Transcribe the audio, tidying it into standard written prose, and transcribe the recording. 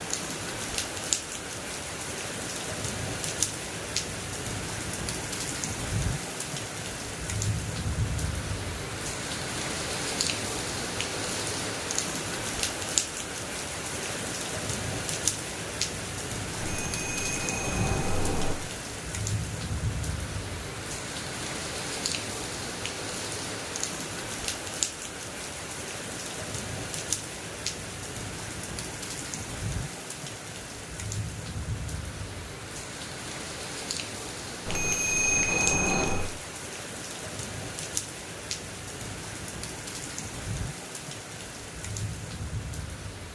(no speech)